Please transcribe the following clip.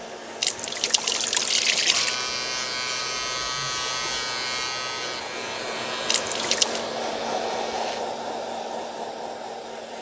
(no speech)